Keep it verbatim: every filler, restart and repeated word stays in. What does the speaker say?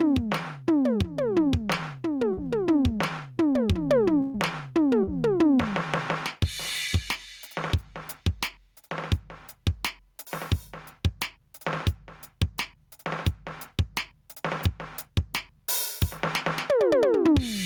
(no speech)